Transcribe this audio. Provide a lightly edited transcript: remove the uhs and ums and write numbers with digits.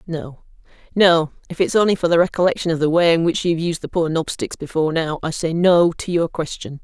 No. No, if it's only for the recollection of the way in which you've used the poor knobsticks before now, I say no to your question.